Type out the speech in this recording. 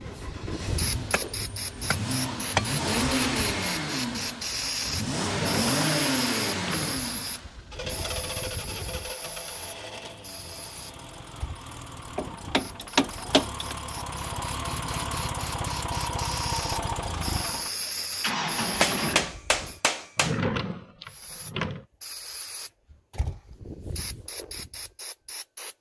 (no speech)